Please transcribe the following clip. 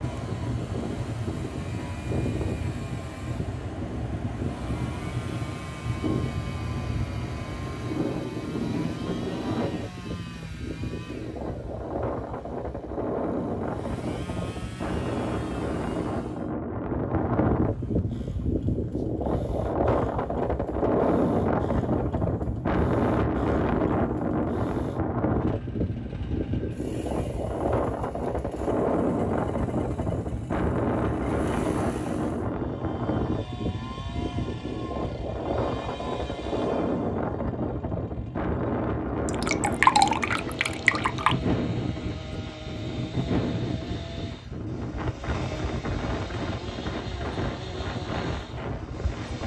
(no speech)